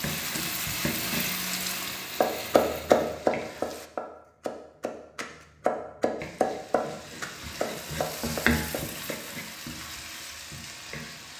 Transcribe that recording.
(no speech)